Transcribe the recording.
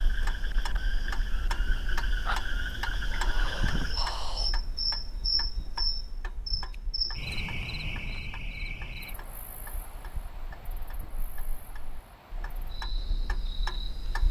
(no speech)